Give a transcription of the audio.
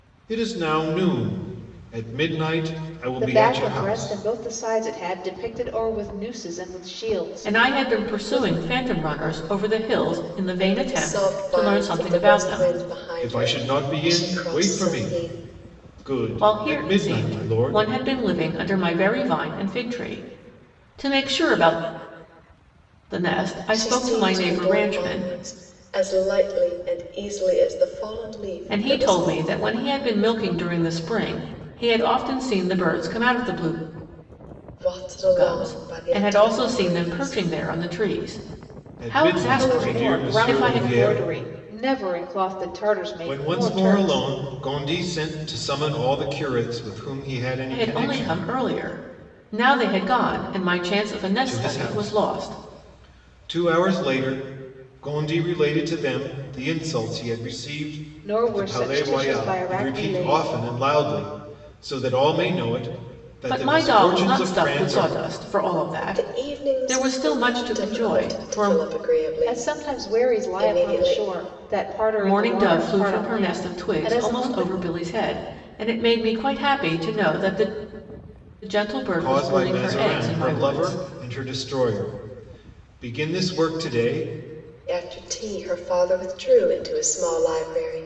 It is now noon. At midnight, I will be at your house. The back and breast and both the sides it had, depicted o'er with nooses and with shields. And I had been pursuing phantom runners over the hills in the vain attempt to learn something about them. If I should not be in, wait for me. Good. While here, it seemed, my lord, one had been living under my very vine and fig tree. To make sure about the nest, I spoke to my neighbor ranchman, as lightly and easily as the fallen leaf, and he told me that when he had been milking during the spring, he had often seen the birds come out of the blue gums, and had also seen them perching there on the trees. How exasperating if I had embroidery, never in cloth that Tartars make. When once more alone, Gondy sent to summon all the curates with whom he had any connection. They had only come earlier. Now they had gone, and my chance of a nest study was lost. 2 hours later, Gondy related to them the insults he had received at the Palais Royal, and repeated often and loudly, so that all may know it, that but my doll was not stuffed with sawdust for all of that. There was still much to enjoy, for as sometimes wherries lie upon the shore, that parter morning dove flew from her nest of twigs almost over Billy's head, and it made me quite happy to know that the gentle bird was laying her eggs in my woods. And her destroyer. Begin this work today. After tea, her father withdrew into his small library.